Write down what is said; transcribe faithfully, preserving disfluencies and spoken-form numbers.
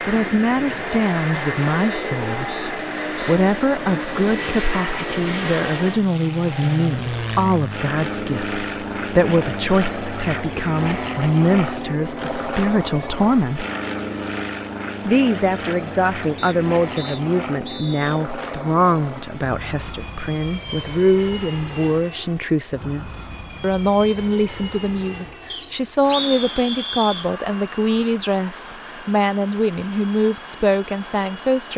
but as matters stand with my soul, whatever of good capacity there originally was in me, all of God's gifts that were the choicest have become the ministers of spiritual torment. These, after exhausting other modes of amusement, now thronged about Hester Prynne with rude and boorish intrusiveness. Nor even listened to the music. She saw only the painted cardboard and the queerly dressed men and women who moved, spoke, and sang so strange